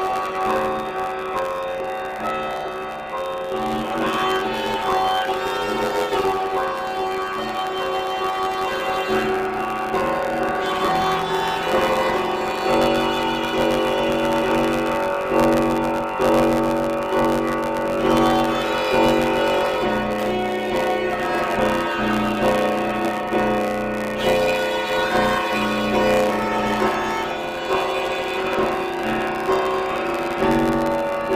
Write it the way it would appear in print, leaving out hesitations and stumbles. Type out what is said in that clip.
(no speech)